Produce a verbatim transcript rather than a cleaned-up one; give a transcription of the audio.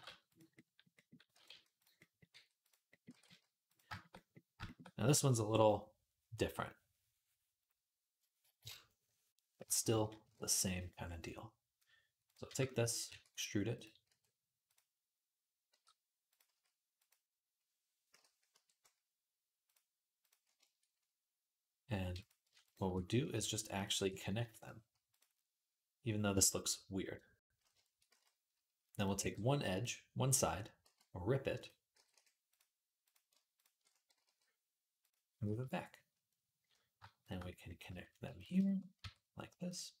Now this one's a little different. It's still the same kind of deal. So take this, extrude it. And what we'll do is just actually connect them, even though this looks weird. Then we'll take one edge, one side, rip it, move it back. And we can connect them here like this.